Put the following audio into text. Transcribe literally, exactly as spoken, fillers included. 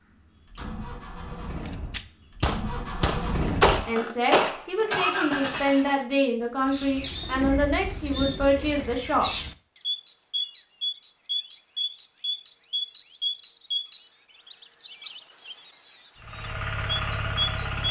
and said he would take him to spend that day in the country and on the next he would purchase the shop.